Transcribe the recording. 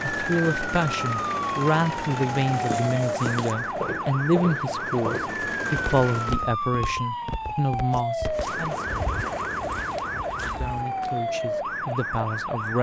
A thrill of passion ran through the veins of the Melusina, and leaving his horse, he followed the apparition, and of moss and stone, the downy porches of the palace of